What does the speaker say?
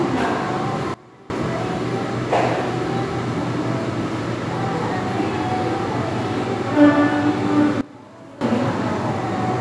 (no speech)